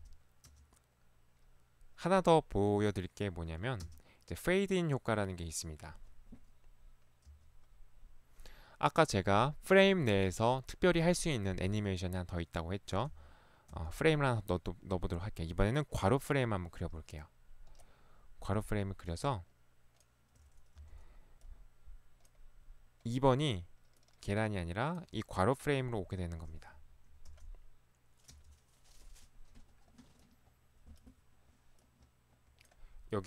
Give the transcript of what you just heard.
하나 더 보여드릴 게 뭐냐면 이제 페이드 인 효과라는 게 있습니다. 아까 제가 프레임 내에서 특별히 할 수 있는 애니메이션이 하나 더 있다고 했죠. 프레임을 하나 넣어보도록 할게요. 이번에는 괄호 프레임 한번 그려볼게요. 괄호 프레임을 그려서 2번이 계란이 아니라 이 괄호 프레임으로 오게 되는 겁니다.